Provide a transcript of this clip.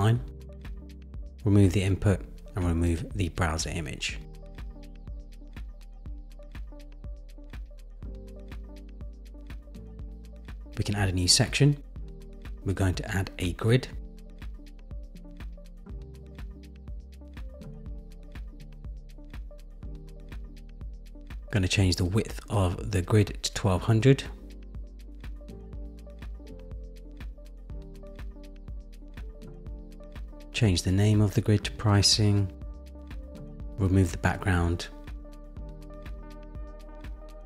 remove the input and remove the browser image. We can add a new section. We're going to add a grid. I'm going to change the width of the grid to 1200. Change the name of the grid to pricing. Remove the background.